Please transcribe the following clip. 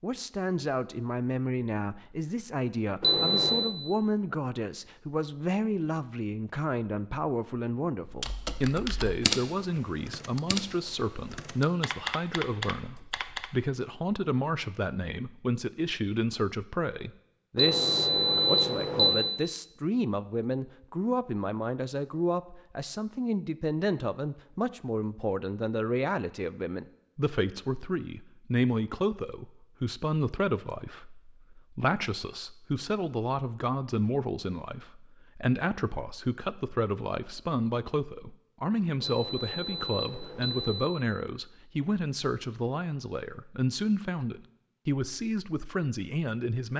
What stands out in my memory now is this idea of a sort of woman goddess who was very lovely and kind and powerful and wonderful. In those days there was in Greece a monstrous serpent known as the Hydra of Lerna, because it haunted a marsh of that name whence it issued in search of prey. This dream of women grew up in my mind as I grew up as something independent of and much more important than the reality of women. The fates were three, namely Clotho, who spun the thread of life, Lachesis, who settled the lot of gods and mortals in life, and Atropos, who cut the thread of life spun by Clotho. Arming himself with a heavy club and with a bow and arrows, he went in search of the lion's lair and soon found it. He was seized with frenzy and, in his